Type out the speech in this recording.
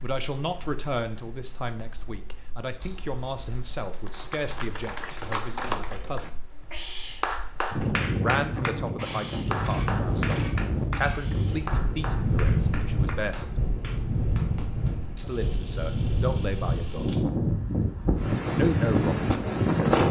but I shall not return till this time next week, and I think your master himself would scarcely object to her visiting her cousin." He ran from the top of the High Street park without stopping, Catherine completely beaten in the race, for she was barefoot. "Still into, sir. Don't lay by your gun." "No, no, Robert," said